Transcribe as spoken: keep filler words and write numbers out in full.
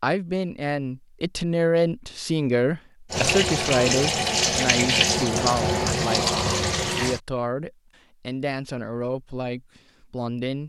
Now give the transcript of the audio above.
I've been an itinerant singer, a circus rider, and I used to walk like Leotard and dance on a rope like Blondin.